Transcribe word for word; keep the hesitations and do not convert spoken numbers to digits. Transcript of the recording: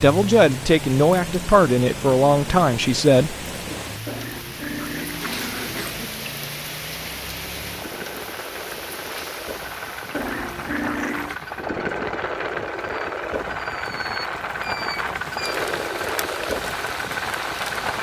Devil Jed had taken no active part in it for a long time, she said.